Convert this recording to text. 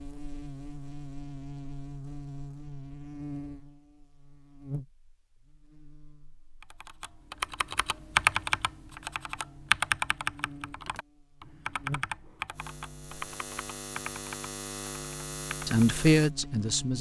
And fields in the Smith